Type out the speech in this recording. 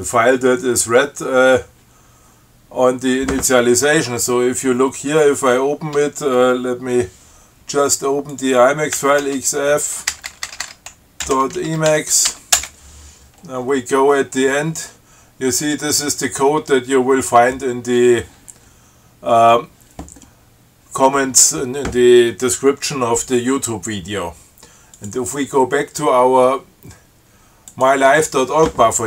The file that is read on the initialization. So if you look here, if I open it, let me just open the Emacs file xf.emacs, and we go at the end. You see, this is the code that you will find in the comments in the description of the YouTube video. And if we go back to our mylife.org buffer,